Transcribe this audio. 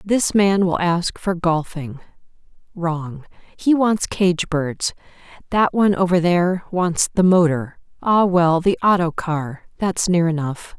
This man will ask for golfing. Wrong. He wants cage birds. That one over there wants the motor. Ah, well, the auto car. That's near enough.